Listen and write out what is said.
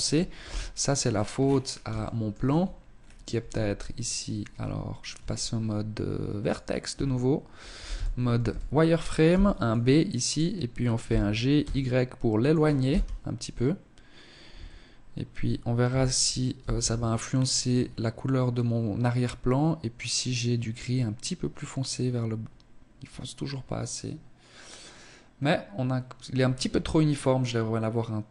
Ça c'est la faute à mon plan qui est peut-être ici. Alors je passe en mode vertex de nouveau, mode wireframe, un B ici, et puis on fait un GY pour l'éloigner un petit peu. Et puis on verra si ça va influencer la couleur de mon arrière-plan. Et puis si j'ai du gris un petit peu plus foncé vers le bas, il fonce toujours pas assez. Mais il est un petit peu trop uniforme, je devrais l'avoir un